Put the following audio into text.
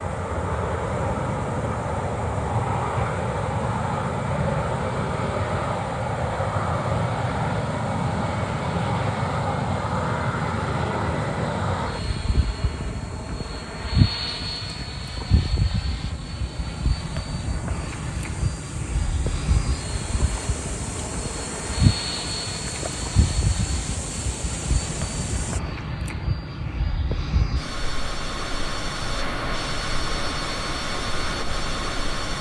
(no speech)